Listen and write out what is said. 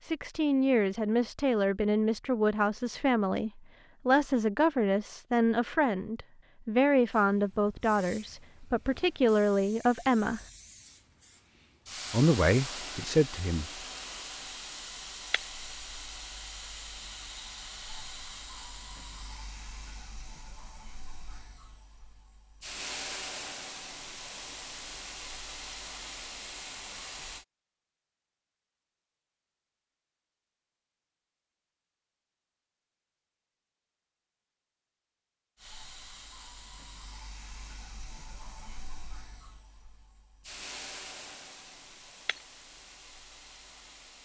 16 years had Miss Taylor been in Mr. Woodhouse's family, less as a governess than a friend, very fond of both daughters, but particularly of Emma. On the way, it said to him,